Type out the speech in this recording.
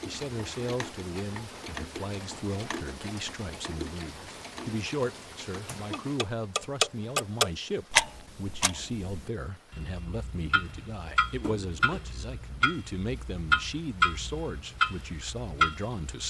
They set their sails for the wind, and their flags threw out their gay stripes in the breeze. To be short, sir, my crew have thrust me out of my ship, which you see out there, and have left me here to die. It was as much as I could do to make them sheathe their swords, which you saw were drawn to